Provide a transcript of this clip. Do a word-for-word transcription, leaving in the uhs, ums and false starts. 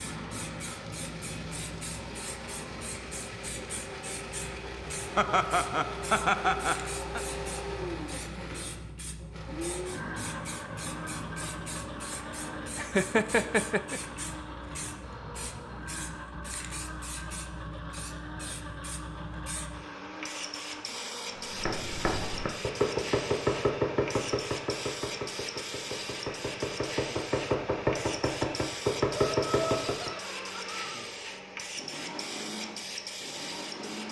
(no speech)